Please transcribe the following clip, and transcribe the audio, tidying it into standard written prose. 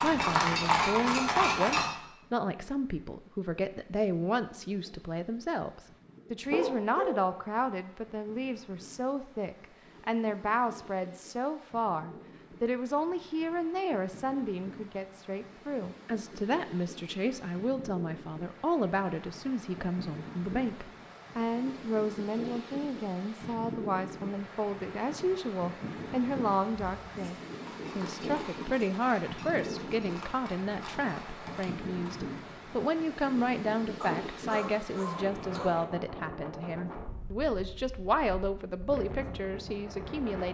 My father was a boy himself once, not like some people who forget that they once used to play themselves. The trees were not at all crowded, but their leaves were so thick, and their boughs spread so far, that it was only here and there a sunbeam could get straight through. As to that, Mr. Chase, I will tell my father all about it as soon as he comes home from the bank. And Rosamond, looking again, saw the wise woman folded, as usual, in her long dark cloak. "They struck it pretty hard at first, getting caught in that trap," Frank mused. "But when you come right down to facts, I guess it was just as well that it happened to him. Will is just wild over the bully pictures he's accumulating.